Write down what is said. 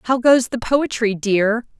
How goes the poetry, dear?